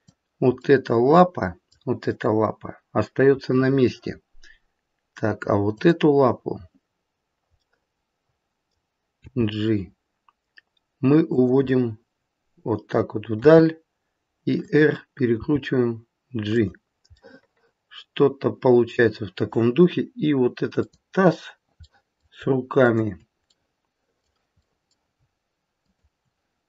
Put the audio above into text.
вот эта лапа остается на месте. Так, а вот эту лапу G мы уводим вот так вот вдаль и R перекручиваем G. Что-то получается в таком духе. И вот этот таз с руками